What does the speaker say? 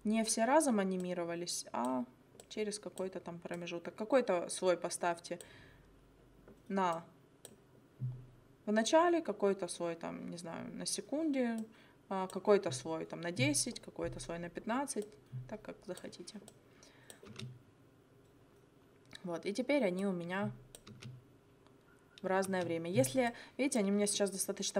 Не все разом анимировались, а через какой-то там промежуток. Какой-то слой поставьте в начале, какой-то слой там, не знаю, на секунде, какой-то слой там на 10, какой-то слой на 15, так как захотите. Вот, и теперь они у меня в разное время. Если, видите, они у меня сейчас достаточно